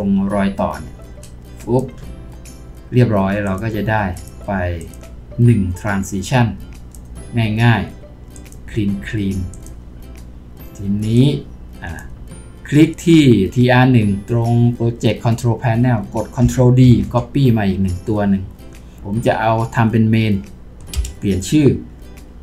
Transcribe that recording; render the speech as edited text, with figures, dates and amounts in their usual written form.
ตรงรอยต่อเนี่ยปุ๊บเรียบร้อยเราก็จะได้ไป1 transition ง่ายๆ clean ทีนี้คลิกที่ TR1 ตรง Project Control Panel กด Ctrl D Copy มาอีก1ตัวหนึ่งผมจะเอาทำเป็น Main เปลี่ยนชื่อ